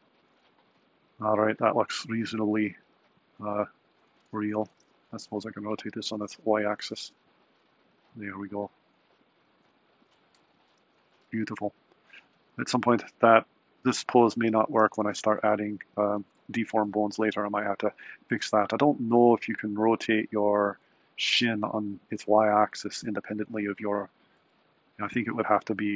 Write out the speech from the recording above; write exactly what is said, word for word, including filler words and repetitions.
Alright, that looks reasonably uh, real. I suppose I can rotate this on its y-axis. There we go. Beautiful. At some point, that this pose may not work when I start adding um, deformed bones later. I might have to fix that. I don't know if you can rotate your shin on its y-axis independently of your... I think it would have to be